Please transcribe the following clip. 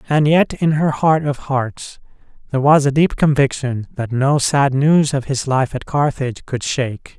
And yet in her heart of hearts there was a deep conviction that no sad news of his life at Carthage could shake.